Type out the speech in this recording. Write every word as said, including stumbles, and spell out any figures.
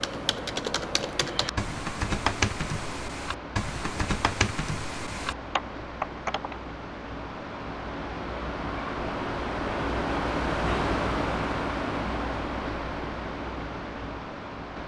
(no speech)